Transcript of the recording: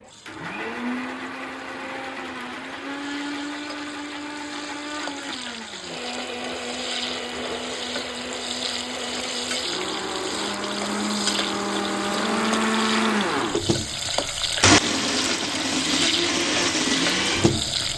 (no speech)